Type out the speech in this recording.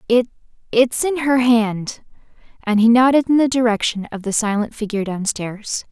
It's in her hand." And he nodded in the direction of the silent figure downstairs.